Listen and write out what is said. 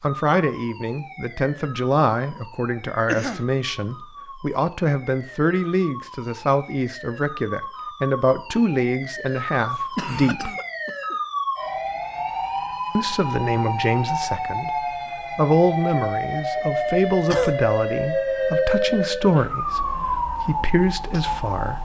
On Friday evening, the 10th of July, according to our estimation, we ought to have been 30 leagues to the southeast of Reykjavik, and about 2.5 leagues deep. Use of the name of James II, of old memories, of fables of fidelity, of touching stories, he pierced as far